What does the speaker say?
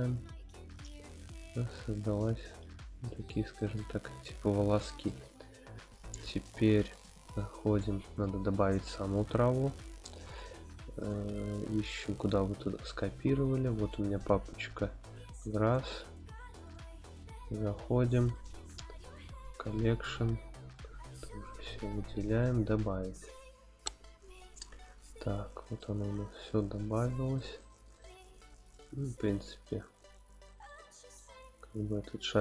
создалась такие, скажем так, типа волоски. Теперь заходим, надо добавить саму траву. Ищем, куда вы туда скопировали. Вот у меня папочка grass. Заходим, collection, все выделяем, добавить. Так, вот оно у нас все добавилось. В принципе, как бы этот шар